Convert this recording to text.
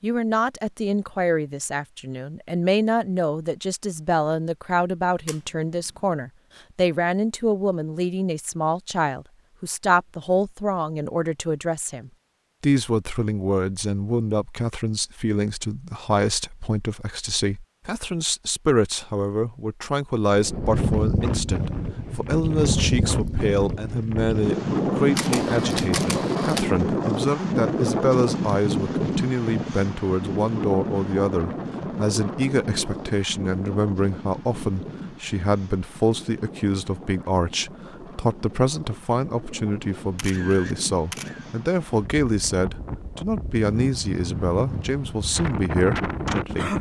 You were not at the inquiry this afternoon, and may not know that just as Bella and the crowd about him turned this corner, they ran into a woman leading a small child, who stopped the whole throng in order to address him. These were thrilling words and wound up Catherine's feelings to the highest point of ecstasy. Catherine's spirits, however, were tranquilized but for an instant, for Eleanor's cheeks were pale and her manner greatly agitated. Catherine, observing that Isabella's eyes were continually bent towards one door or the other, as in eager expectation, and remembering how often she had been falsely accused of being arch, thought the present a fine opportunity for being really so, and therefore gaily said, "Do not be uneasy, Isabella. James will soon be here," gently.